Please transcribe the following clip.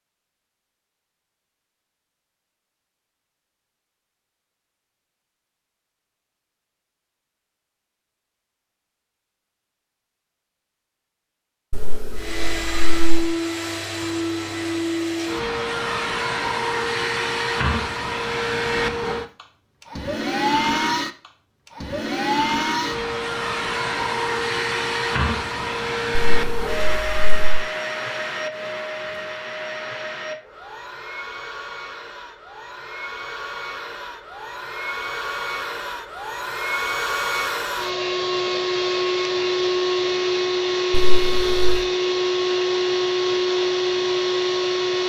(no speech)